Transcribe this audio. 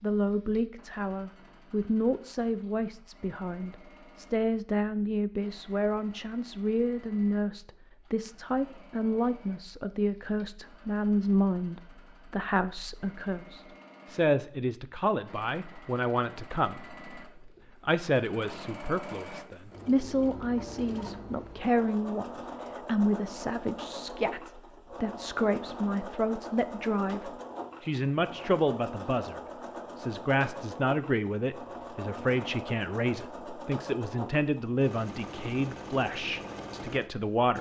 The low bleak tower, with naught save wastes behind, stares down the abyss whereon chance reared and nursed this type and likeness of the accursed man's mind, the house accursed. Says it is to call it by when I want it to come. I said it was superfluous then. Missile I seize, not caring what, and with a savage scat that scrapes my throat let drive. She's in much trouble about the buzzard. Says grass does not agree with it, is afraid she can't raise it. Thinks it was intended to live on decayed flesh. It's to get to the water.